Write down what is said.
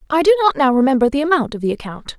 I do not now remember the amount of the account.